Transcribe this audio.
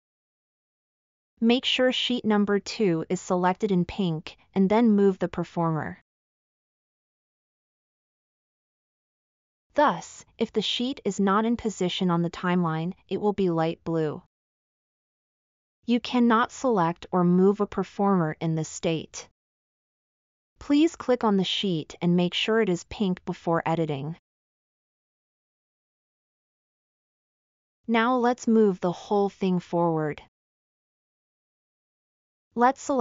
Make sure sheet number 2 is selected in pink, and then move the performer. Thus, if the sheet is not in position on the timeline, it will be light blue. You cannot select or move a performer in this state. Please click on the sheet and make sure it is pink before editing. Now let's move the whole thing forward. Let's select